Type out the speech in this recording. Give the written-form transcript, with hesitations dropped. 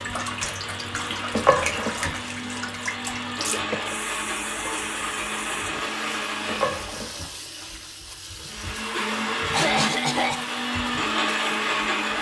(no speech)